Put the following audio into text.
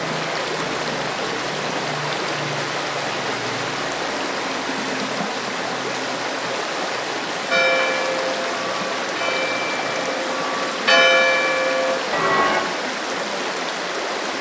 (no speech)